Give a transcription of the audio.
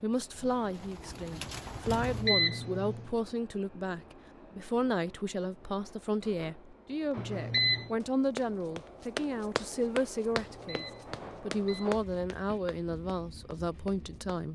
"We must fly," he exclaimed. "Fly at once, without pausing to look back. Before night we shall have passed the frontier." "Do you object?" went on the general, taking out a silver cigarette case. But he was more than an hour in advance of the appointed time.